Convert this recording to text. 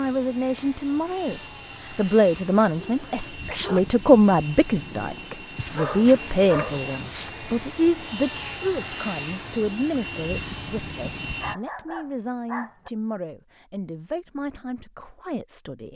my resignation tomorrow. The blow to the management, especially to Comrade Bickersdyke, will be a painful one. But it is the truest kindness to administer it swiftly. Let me resign tomorrow and devote my time to quiet study.